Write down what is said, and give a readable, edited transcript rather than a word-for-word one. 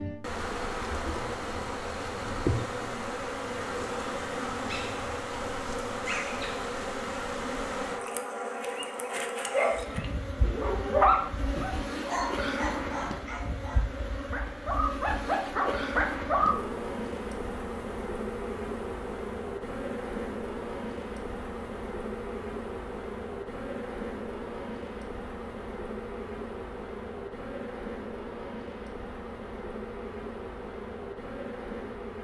(no speech)